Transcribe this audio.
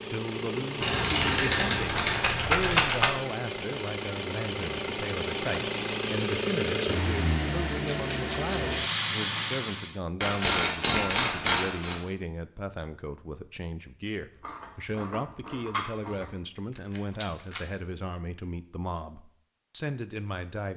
to the loom descending. Swirling the hull after like a lantern at the tail of a kite, and the Shimonids appeared floating among the clouds. His servants had gone down to the groin to be ready and waiting at Pathamkote with a change of gear. Michel dropped the key of the telegraph instrument and went out at the head of his army to meet the mob. "Send it in my diary,"